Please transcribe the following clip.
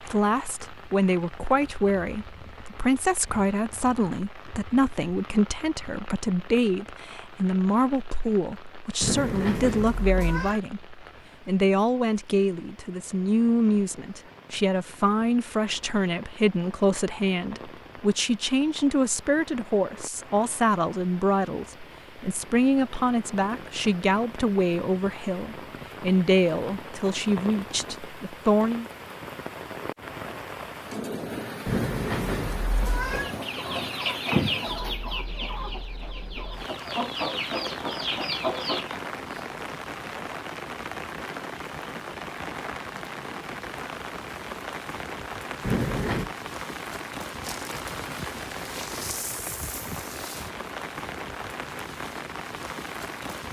At last, when they were quite weary, the princess cried out suddenly that nothing would content her but to bathe in the marble pool, which certainly did look very inviting. And they all went gaily to this new amusement. She had a fine fresh turnip hidden close at hand, which she changed into a spirited horse, all saddled and bridled, and springing upon its back, she galloped away over hill and dale till she reached the thorny